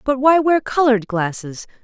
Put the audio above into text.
But why wear colored glasses?